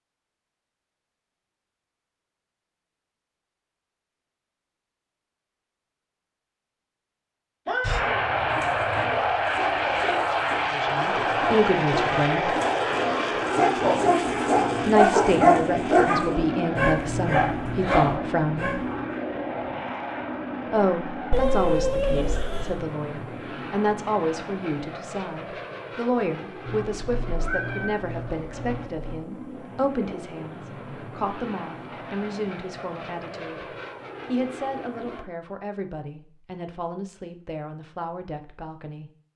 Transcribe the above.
In a good mood to play. Nice day the red curtains will be in the summer, he thought, frowning. Oh, that's always the case, said the lawyer, and that's always for you to decide. The lawyer, with a swiftness that could never have been expected of him, opened his hands, caught them off, and resumed his former attitude. He had said a little prayer for everybody, and had fallen asleep there on the flower-decked balcony.